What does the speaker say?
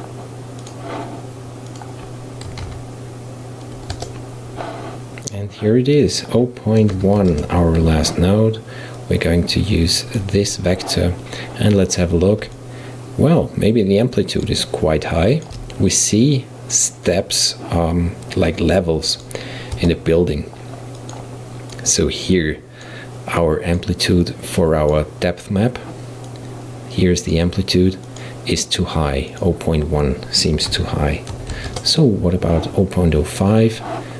And here it is, 0.1, our last node. We're going to use this vector, and let's have a look. Well, maybe the amplitude is quite high. We see steps like levels in a building. So here our amplitude for our depth map, here's the amplitude, is too high. 0.1 seems too high. So what about 0.05?